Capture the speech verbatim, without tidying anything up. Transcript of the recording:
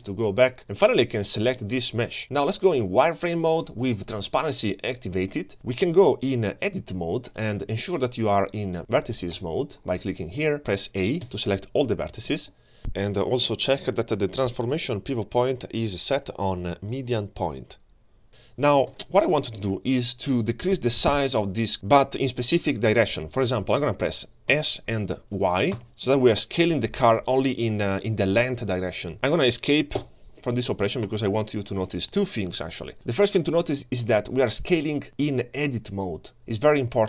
to go back, and finally I can select this mesh. Now let's go in wireframe mode with transparency activated. We can go in edit mode and ensure that you are in vertices mode by clicking here, press A to select all the vertices, and also check that the transformation pivot point is set on median point. Now, what I want to do is to decrease the size of this, but in specific direction. For example, I'm going to press S and Y, so that we are scaling the car only in, uh, in the length direction. I'm going to escape from this operation because I want you to notice two things actually. The first thing to notice is that we are scaling in edit mode. It's very important.